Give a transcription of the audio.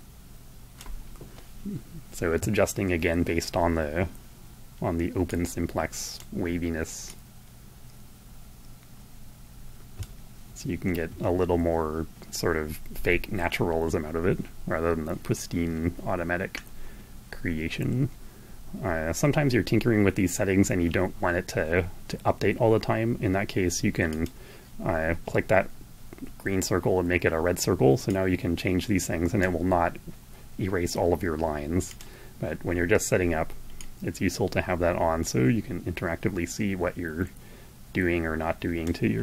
So it's adjusting again based on the open simplex waviness. So you can get a little more sort of fake naturalism out of it, rather than the pristine automatic creation. Sometimes you're tinkering with these settings and you don't want it to update all the time. In that case, you can click that green circle and make it a red circle. So now you can change these things and it will not erase all of your lines. But when you're just setting up, it's useful to have that on so you can interactively see what you're doing or not doing to your